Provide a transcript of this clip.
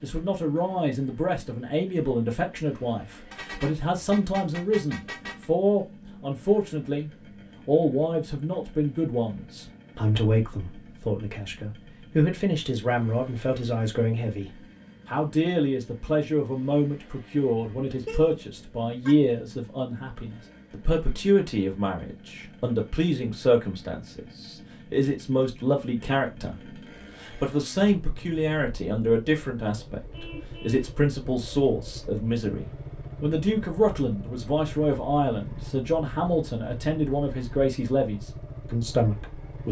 This would not arise in the breast of an amiable and affectionate wife, but it has sometimes arisen, for, unfortunately, all wives have not been good ones. "I'm to wake them," thought Lukashka, who had finished his ramrod and felt his eyes growing heavy. How dearly is the pleasure of a moment procured when it is purchased by years of unhappiness! The perpetuity of marriage, under pleasing circumstances, is its most lovely character. But the same peculiarity, under a different aspect, is its principal source of misery. When the Duke of Rutland was Viceroy of Ireland, Sir John Hamilton attended one of his Grace's levees. And stomach was